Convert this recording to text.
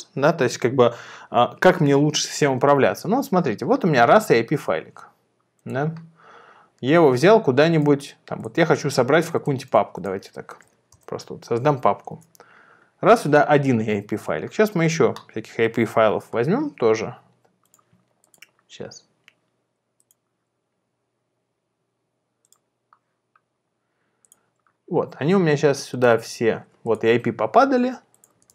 Да, то есть, как бы, как мне лучше всем управляться? Ну, смотрите, вот у меня раз IP-файлик. Да? Я его взял куда-нибудь, там, вот я хочу собрать в какую-нибудь папку, давайте так, просто вот создам папку. Раз сюда один IP-файлик. Сейчас мы еще всяких IP-файлов возьмем тоже. Сейчас. Вот, они у меня сейчас сюда все, вот и IP попадали.